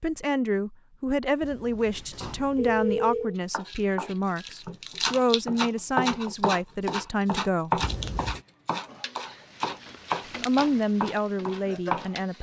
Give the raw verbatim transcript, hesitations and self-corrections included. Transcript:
Prince Andrew, who had evidently wished to tone down the awkwardness of Pierre's remarks, rose and made a sign to his wife that it was time to go. Among them the elderly lady and Anna Pávlovna.